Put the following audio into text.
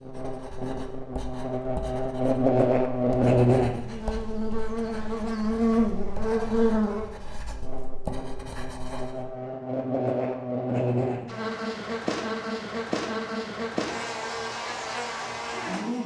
(no speech)